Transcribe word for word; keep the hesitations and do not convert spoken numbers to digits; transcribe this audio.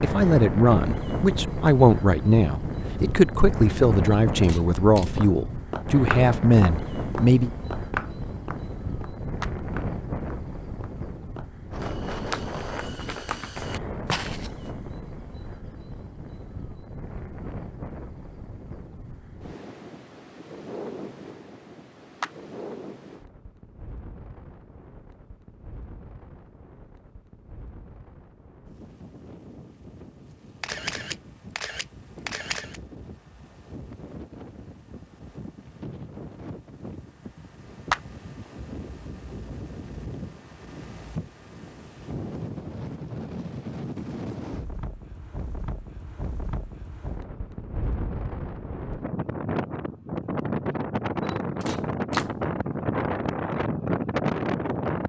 If I let it run, which I won't right now, it could quickly fill the drive chamber with raw fuel. Two half men, maybe.